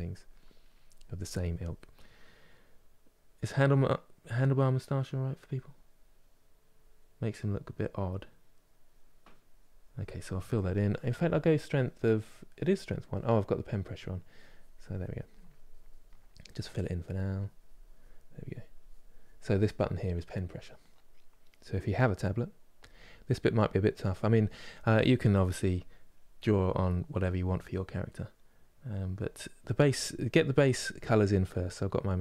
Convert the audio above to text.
things of the same ilk. Is handlebar moustache alright for people? Makes him look a bit odd. Okay, so I'll fill that in. In fact, I'll go strength of, it is strength 1. Oh, I've got the pen pressure on. So there we go. Just fill it in for now. There we go. So this button here is pen pressure. So if you have a tablet, this bit might be a bit tough. I mean, you can obviously draw on whatever you want for your character. But the base, get the base colours in first. So I've got my